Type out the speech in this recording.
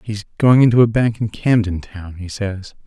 He's going into a bank in Camden Town, he says.